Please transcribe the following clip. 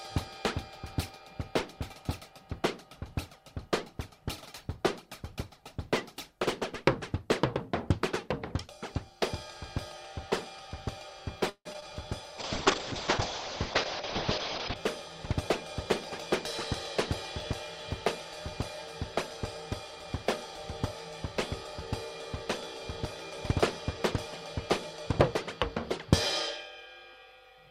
(no speech)